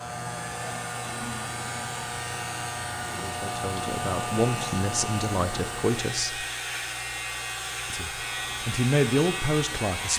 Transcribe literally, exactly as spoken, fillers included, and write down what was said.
I told you about wantonness and delight of coitus. And he made the old parish clerk a